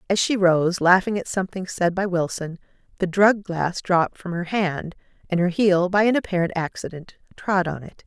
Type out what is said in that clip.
As she rose, laughing at something said by Wilson, the drug glass dropped from her hand, and her heel, by an apparent accident, trod on it.